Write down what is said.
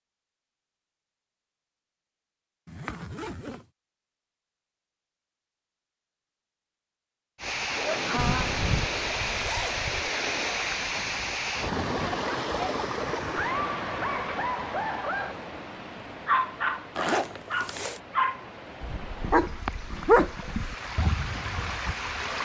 (no speech)